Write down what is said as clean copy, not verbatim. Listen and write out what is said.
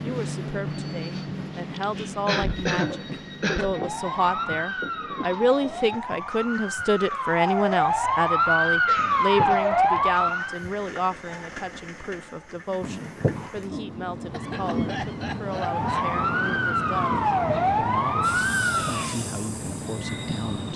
You were superb today, and held us all like magic, though it was so hot there. I really think I couldn't have stood it for anyone else, added Dolly, laboring to be gallant and really offering a touching proof of devotion, for the heat melted his collar, couldn't curl out his hair, and moved his glove. I don't see how you can force it down